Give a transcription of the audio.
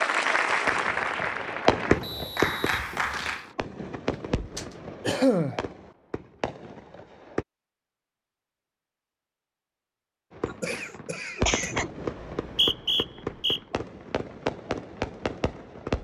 (no speech)